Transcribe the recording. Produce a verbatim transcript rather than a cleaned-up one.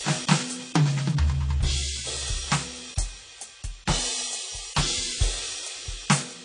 (no speech)